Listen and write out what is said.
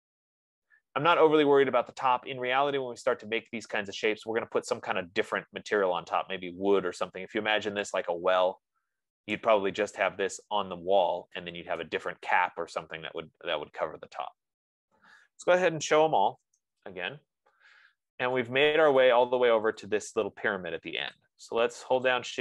I'm not overly worried about the top. In reality, when we start to make these kinds of shapes, we're going to put some kind of different material on top, maybe wood or something. If you imagine this like a well, you'd probably just have this on the wall, and then you'd have a different cap or something that would cover the top. Let's go ahead and show them all again. And we've made our way all the way over to this little pyramid at the end. So let's hold down Shift